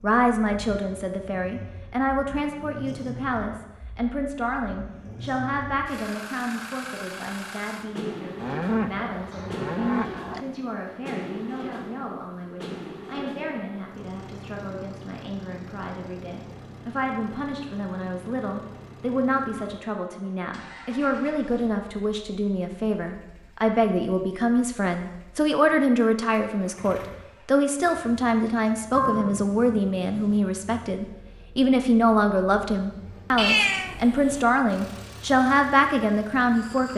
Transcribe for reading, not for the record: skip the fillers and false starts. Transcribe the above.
"Rise, my children," said the fairy, "and I will transport you to the palace, and Prince Darling shall have back again the crown he forfeited by his bad behavior." "Madam," said the queen, "since you are a fairy, you no doubt know all my wishes. I am very unhappy to have to struggle against my anger and pride every day. If I had been punished for them when I was little, they would not be such a trouble to me now. If you are really good enough to wish to do me a favor, I beg that you will become his friend." So he ordered him to retire from his court, though he still from time to time spoke of him as a worthy man whom he respected, even if he no longer loved him. "Alice, and Prince Darling shall have back again the crown he forfeited."